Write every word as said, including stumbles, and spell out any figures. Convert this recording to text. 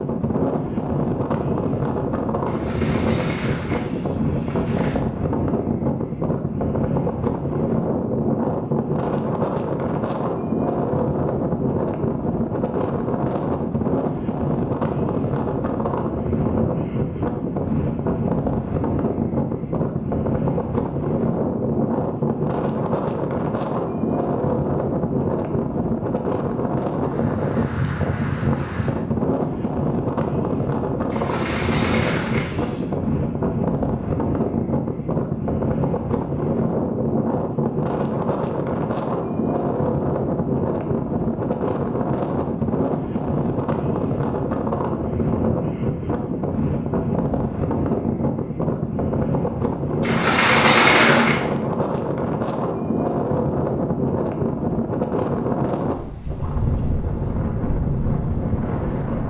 (no speech)